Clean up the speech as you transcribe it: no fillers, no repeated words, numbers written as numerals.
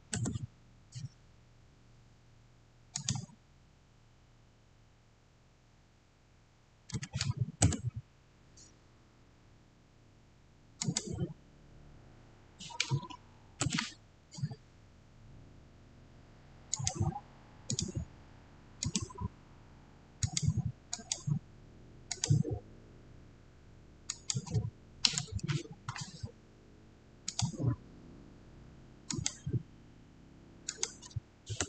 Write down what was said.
(no speech)